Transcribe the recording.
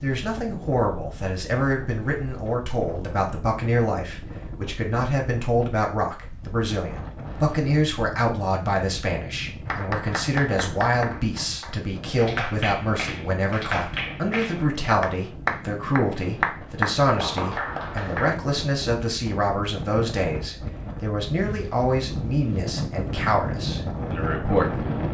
There is nothing horrible that has ever been written or told about the buccaneer life which could not have been told about Rock, the Brazilian. Buccaneers were outlawed by the Spanish, and were considered as wild beasts to be killed without mercy whenever caught. Under the brutality, the cruelty, the dishonesty, and the recklessness of the sea robbers of those days, there was nearly always meanness and cowardice. In a report